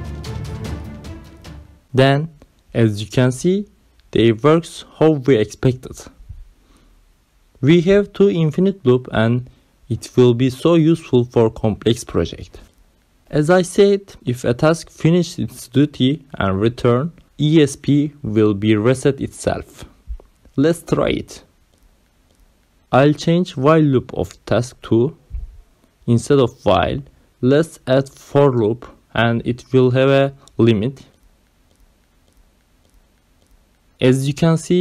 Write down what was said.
Then, as you can see, it works how we expected. We have 2 infinite loop and it will be so useful for complex project. As I said, if a task finishes its duty and return, ESP will be reset itself. Let's try it. I'll change while loop of task 2. Instead of while, let's add for loop and it will have a limit. As you can see,